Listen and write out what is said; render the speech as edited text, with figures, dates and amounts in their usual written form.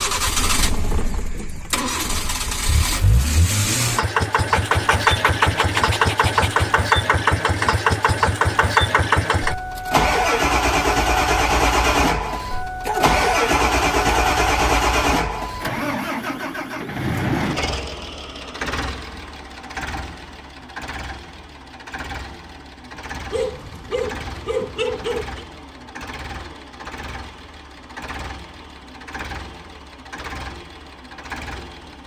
(no speech)